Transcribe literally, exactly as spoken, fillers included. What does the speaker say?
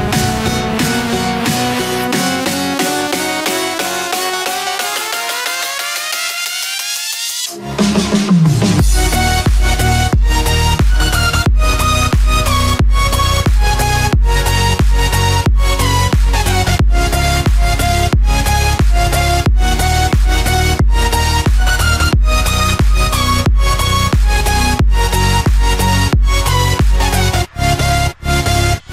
(no speech)